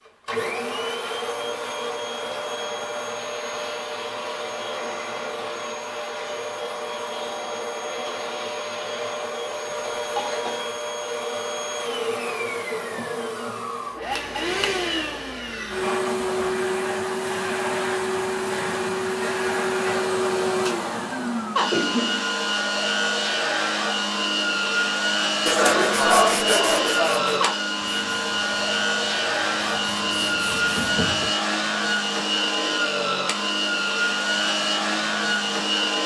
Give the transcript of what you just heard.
(no speech)